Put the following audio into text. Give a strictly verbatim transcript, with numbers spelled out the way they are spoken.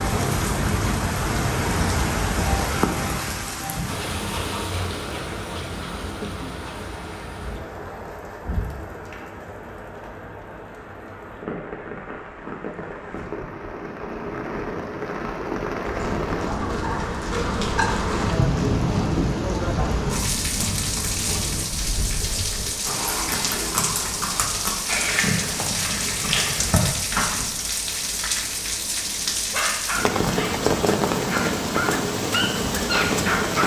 (no speech)